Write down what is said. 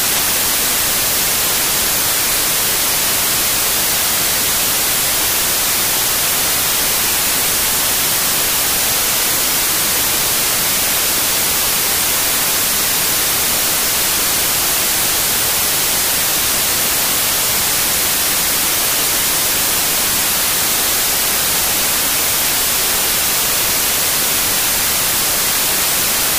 (no speech)